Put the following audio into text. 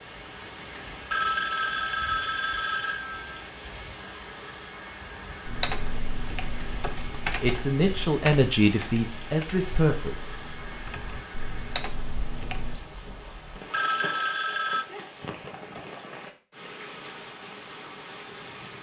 Its initial energy defeats every purpose.